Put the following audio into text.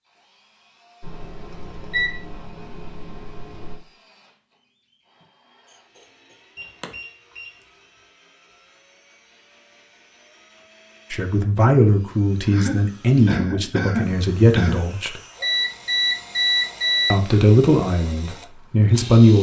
Shared with viler cruelties than any in which the buccaneers had yet indulged. Stopped at a little island near Hispaniola.